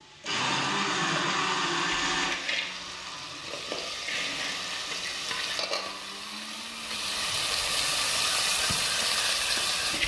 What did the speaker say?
(no speech)